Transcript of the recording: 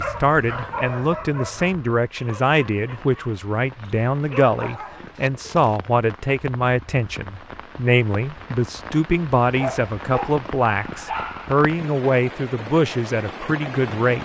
started and looked in the same direction as I did, which was right down the gully, and saw what had taken my attention, namely, the stooping bodies of a couple of blacks hurrying away through the bushes at a pretty good rate.